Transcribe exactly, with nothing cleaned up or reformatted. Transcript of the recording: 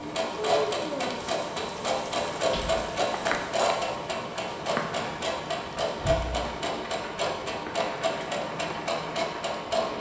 (no speech)